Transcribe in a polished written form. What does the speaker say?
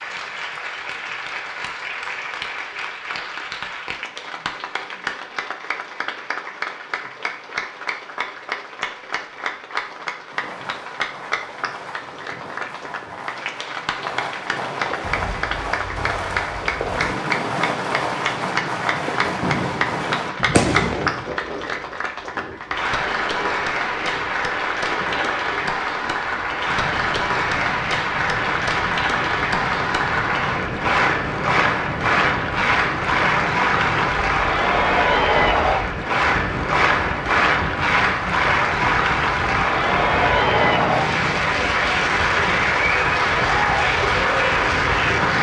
(no speech)